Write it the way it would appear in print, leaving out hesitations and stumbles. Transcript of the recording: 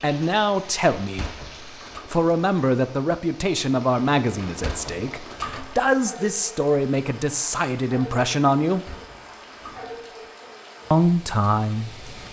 And now tell me, for remember that the reputation of our magazine is at stake, does this story make a decided impression on you? Long time